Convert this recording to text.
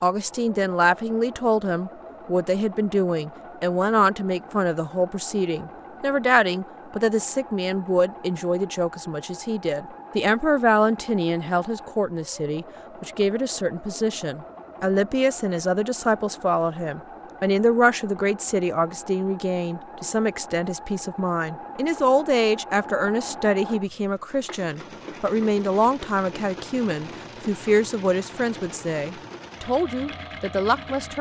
Augustine then laughingly told him what they had been doing, and went on to make fun of the whole proceeding, never doubting but that the sick man would enjoy the joke as much as he did. The Emperor Valentinian held his court in the city, which gave it a certain position. Alypius and his other disciples followed him, and in the rush of the great city Augustine regained, to some extent, his peace of mind. In his old age, after earnest study, he became a Christian, but remained a long time a catechumen through fears of what his friends would say. "Told you that the luck must turn